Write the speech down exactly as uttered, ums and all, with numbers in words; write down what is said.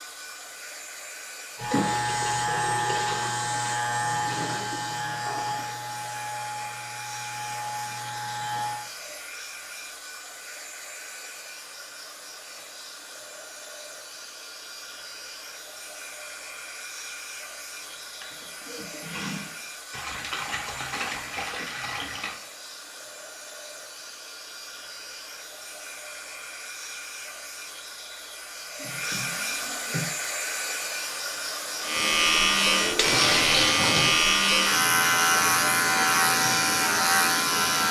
(no speech)